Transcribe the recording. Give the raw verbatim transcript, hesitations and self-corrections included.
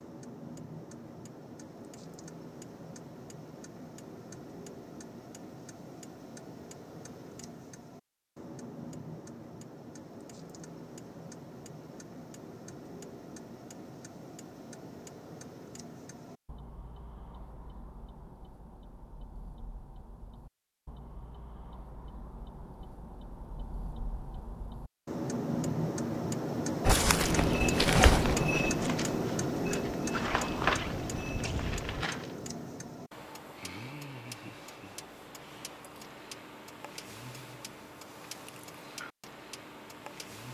(no speech)